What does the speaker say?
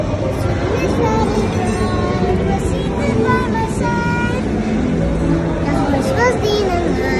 (no speech)